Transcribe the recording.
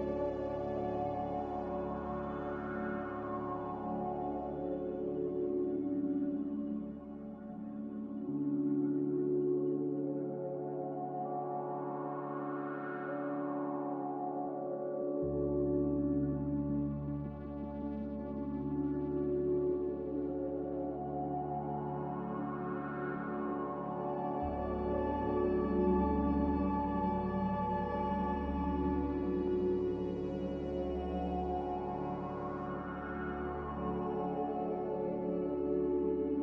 (no speech)